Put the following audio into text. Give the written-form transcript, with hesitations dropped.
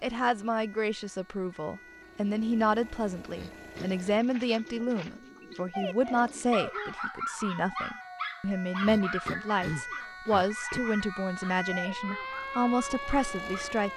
It has my gracious approval." And then he nodded pleasantly and examined the empty loom, for he would not say that he could see nothing. Him in many different lights was, to Winterbourne's imagination, almost oppressively striking.